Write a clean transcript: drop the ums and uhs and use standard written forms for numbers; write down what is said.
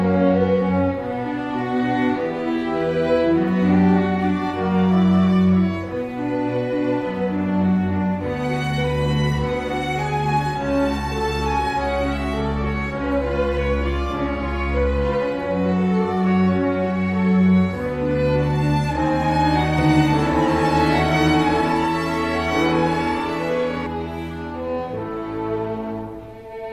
(no speech)